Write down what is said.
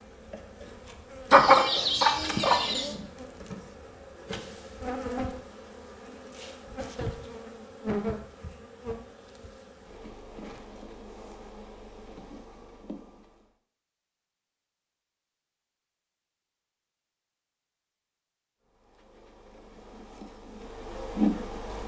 (no speech)